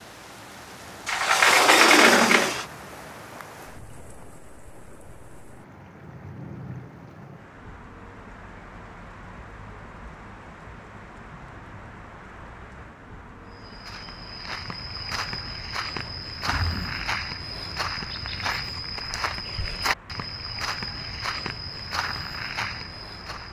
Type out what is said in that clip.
(no speech)